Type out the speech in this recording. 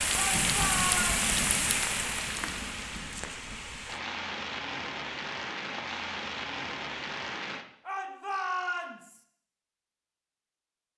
(no speech)